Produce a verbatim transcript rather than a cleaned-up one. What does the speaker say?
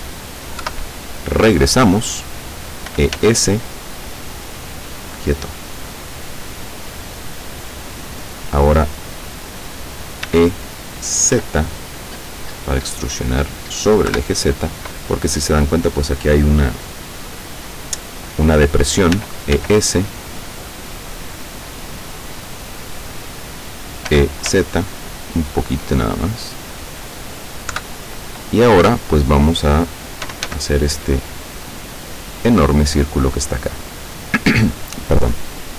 regresamos, es, quieto. Ahora ez para extrusionar sobre el eje Z, porque si se dan cuenta, pues aquí hay una una depresión, es, ez, un poquito nada más. Y ahora pues vamos a hacer este enorme círculo que está acá. Perdón.